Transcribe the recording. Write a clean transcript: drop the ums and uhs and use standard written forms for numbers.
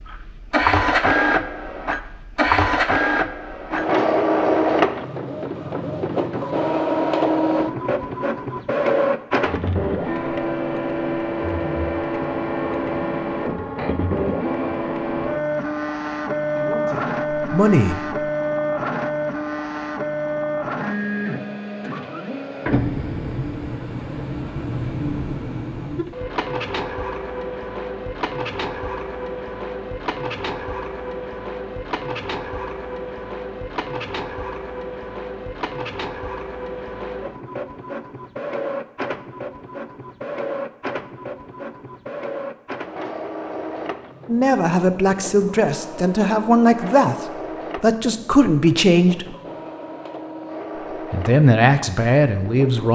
Money. Never have a black silk dress than to have one like that. That just couldn't be changed. And them that acts bad and lives wrong